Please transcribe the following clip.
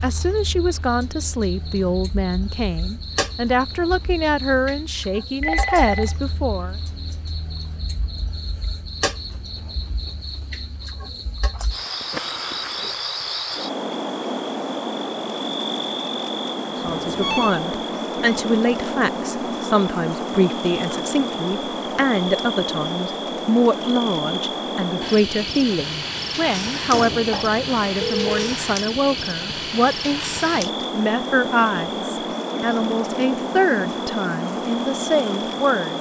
As soon as she was gone to sleep the old man came, and after looking at her and shaking his head as before, as required, and to relate facts, sometimes briefly and succinctly, and at other times more at large and with greater feeling. When, however, the bright light of the morning sun awoke her, what a sight met her eyes! Animals a third time in the same word.